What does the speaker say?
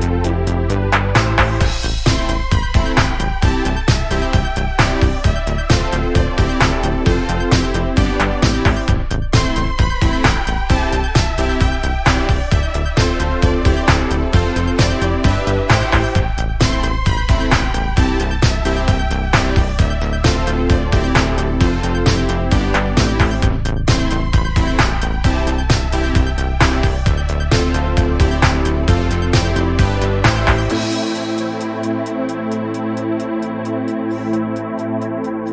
(no speech)